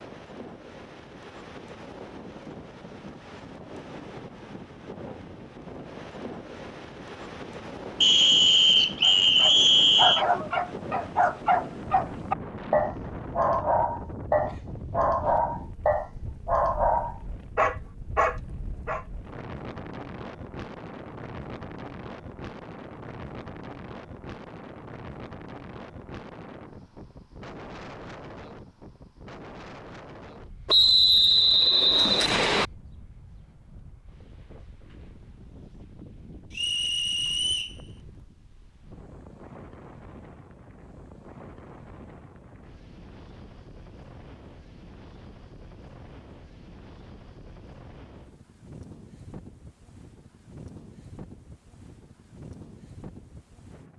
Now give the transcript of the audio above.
(no speech)